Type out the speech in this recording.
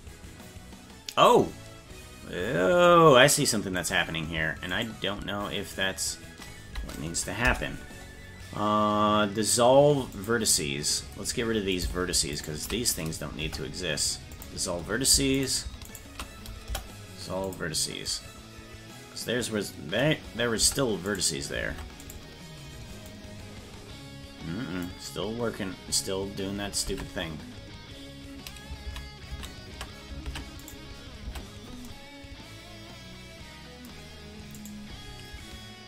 Oh! Oh, I see something that's happening here, and I don't know if that's what needs to happen. Dissolve vertices. Let's get rid of these vertices, because these things don't need to exist. Dissolve vertices. Dissolve vertices. Because there was still vertices there. Still working. Still doing that stupid thing.